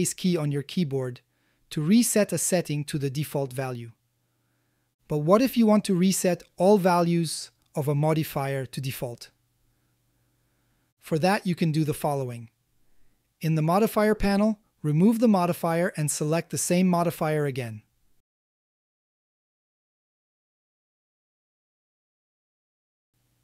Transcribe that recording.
space key on your keyboard to reset a setting to the default value. But what if you want to reset all values of a modifier to default? For that, you can do the following. In the modifier panel, remove the modifier and select the same modifier again.